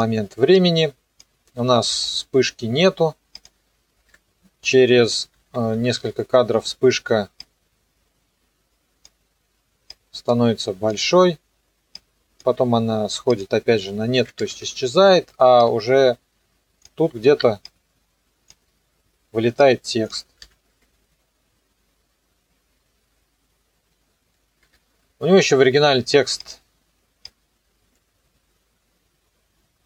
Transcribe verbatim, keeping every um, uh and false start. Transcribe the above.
момент времени у нас вспышки нету. Через несколько кадров вспышка становится большой. Потом она сходит опять же на нет, то есть исчезает. А уже тут где-то вылетает текст. У него еще в оригинале текст